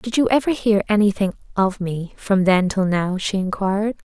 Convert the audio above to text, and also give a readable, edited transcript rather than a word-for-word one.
"Did you ever hear anything of me from then till now?" she inquired.